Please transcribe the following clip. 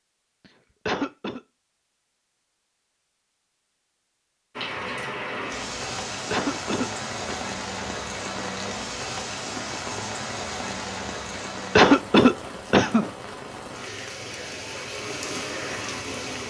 (no speech)